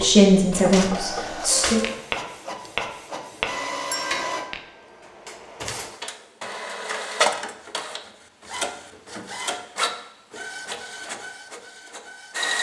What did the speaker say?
Scendi senza qualcosa. Su.